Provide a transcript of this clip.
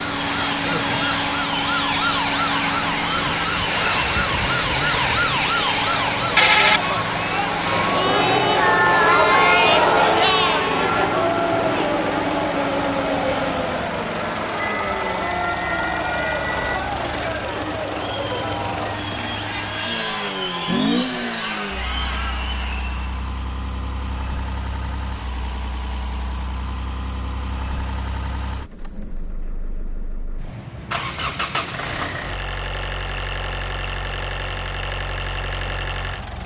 (no speech)